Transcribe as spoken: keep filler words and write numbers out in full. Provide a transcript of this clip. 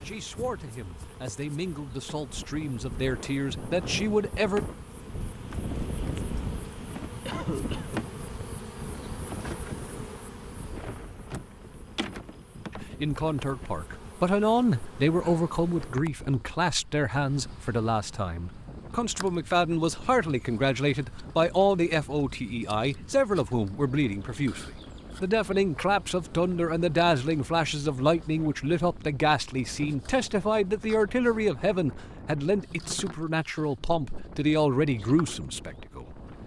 She swore to him, as they mingled the salt streams of their tears, that she would ever... in Clontarf Park. But anon, they were overcome with grief and clasped their hands for the last time. Constable McFadden was heartily congratulated by all the F O T E I, several of whom were bleeding profusely. The deafening claps of thunder and the dazzling flashes of lightning which lit up the ghastly scene testified that the artillery of heaven had lent its supernatural pomp to the already gruesome spectacle.